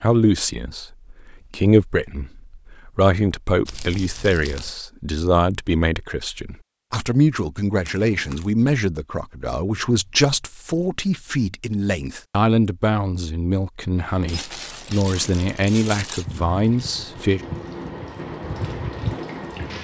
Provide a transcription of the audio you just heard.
how Lucius, king of Britain, writing to Pope Eleutherius, desired to be made a Christian. After mutual congratulations, we measured the crocodile, which was just 40 feet in length. The island abounds in milk and honey, nor is there any lack of vines, fish,